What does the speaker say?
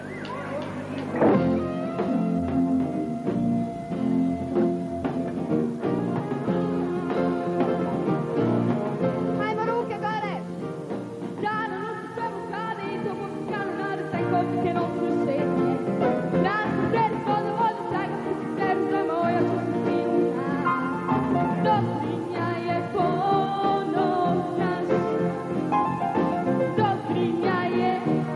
(no speech)